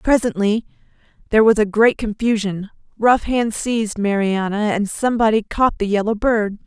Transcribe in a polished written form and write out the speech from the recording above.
Presently, there was a great confusion. Rough hands seized Mariana, and somebody caught the yellow bird.